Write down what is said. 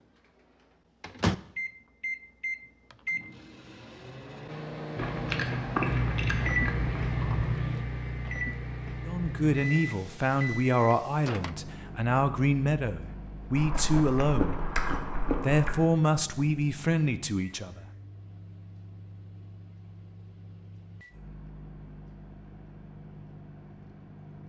Beyond good and evil found we are our island and our green meadow, we two alone. Therefore must we be friendly to each other.